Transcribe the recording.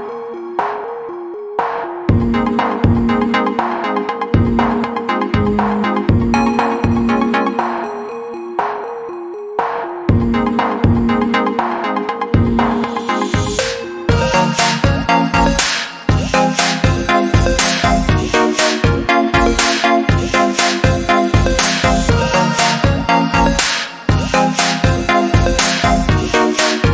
(no speech)